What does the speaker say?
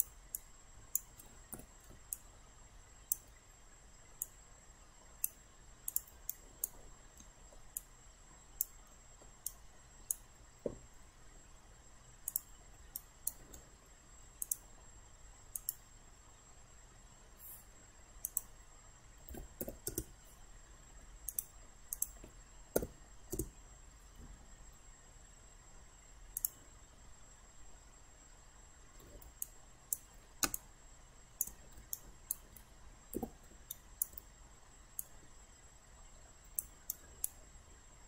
(no speech)